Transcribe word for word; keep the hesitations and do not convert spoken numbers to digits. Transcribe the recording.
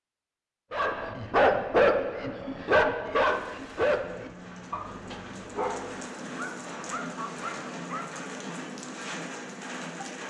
(no speech)